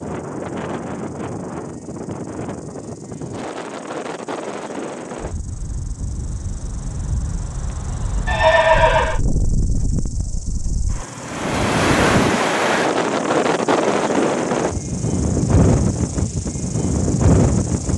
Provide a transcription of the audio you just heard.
(no speech)